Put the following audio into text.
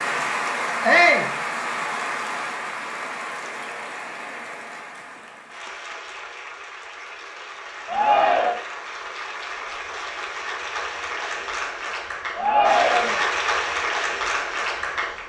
Hey!